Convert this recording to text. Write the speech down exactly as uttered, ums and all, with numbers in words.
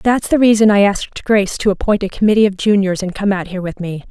That's the reason I asked Grace to appoint a committee of juniors and come out here with me.